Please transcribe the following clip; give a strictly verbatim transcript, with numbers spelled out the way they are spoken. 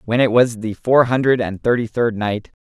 When it was the four hundred thirty-third night,